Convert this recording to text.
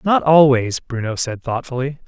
Not always, Bruno said thoughtfully.